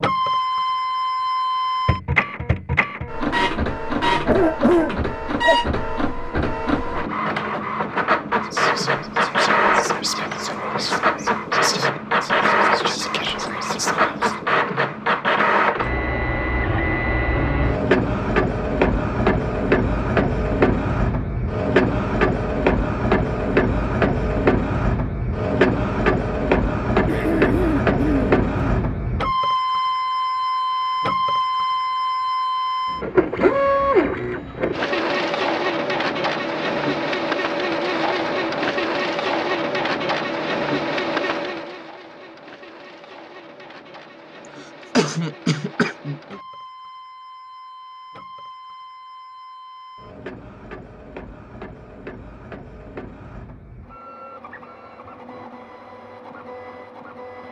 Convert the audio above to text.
(no speech)